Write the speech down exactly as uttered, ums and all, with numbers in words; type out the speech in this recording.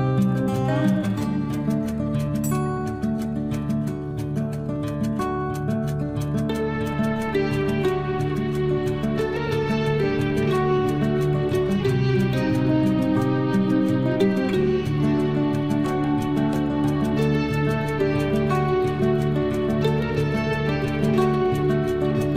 (no speech)